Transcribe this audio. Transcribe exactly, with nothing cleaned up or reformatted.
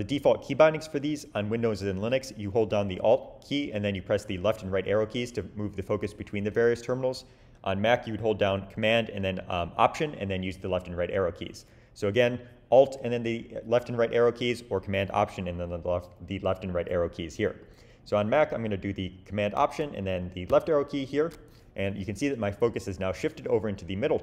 The default key bindings for these on Windows and Linux, you hold down the Alt key and then you press the left and right arrow keys to move the focus between the various terminals. On Mac, you would hold down Command and then um, Option and then use the left and right arrow keys. So again, Alt and then the left and right arrow keys, or Command Option and then the left, the left and right arrow keys here. So on Mac, I'm going to do the Command Option and then the left arrow key here. And you can see that my focus is now shifted over into the middle